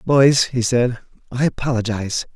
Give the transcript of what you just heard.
"Boys," he said, "I apologize.